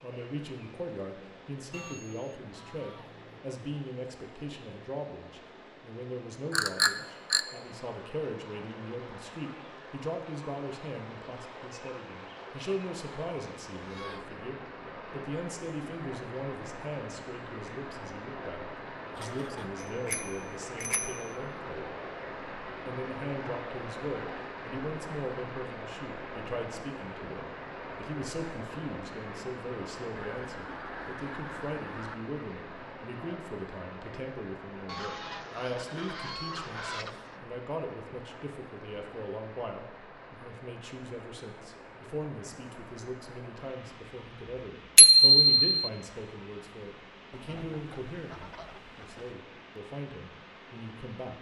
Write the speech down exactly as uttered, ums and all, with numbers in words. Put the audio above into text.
On reaching the courtyard, he instinctively altered his tread, as being in expectation of a drawbridge, and when there was no drawbridge, and he saw the carriage waiting in the open street, he dropped his daughter's hand and clasped it steadily. He showed no surprise at seeing the little figure, but the unsteady fingers of one of his hands strayed to his lips as he looked at it. His lips and his nails were of the same pale red color. And then the hand dropped to his work, and he once more went over the chute. He tried speaking to her, but he was so confused and so very slow to answer that they took fright at his bewilderment, and agreed for the time to tamper with him in their work. I asked leave to teach myself, and I got it with much difficulty after a long while, and have made shoes ever since. He formed this speech with his lips many times before he could utter it, but when he did find spoken words for it, it came to him coherently and slowly. You'll find him when you come back.